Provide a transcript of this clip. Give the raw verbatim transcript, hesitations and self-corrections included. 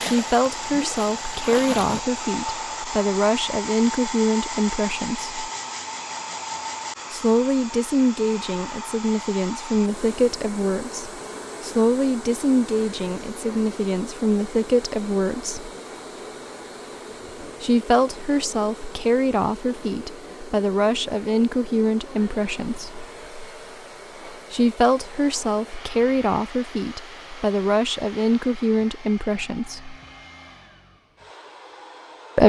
She felt herself carried off her feet by the rush of incoherent impressions. Slowly disengaging its significance from the thicket of words. Slowly disengaging its significance from the thicket of words. She felt herself carried off her feet by the rush of incoherent impressions. She felt herself carried off her feet by the rush of incoherent impressions.